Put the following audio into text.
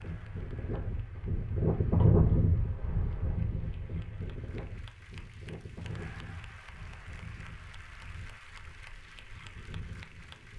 (no speech)